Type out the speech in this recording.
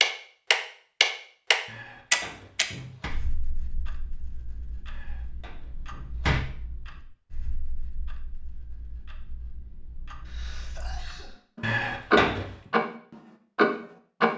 (no speech)